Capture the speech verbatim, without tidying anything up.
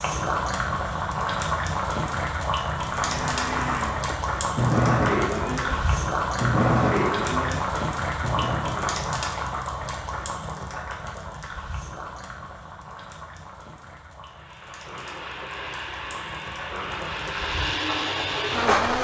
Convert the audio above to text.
(no speech)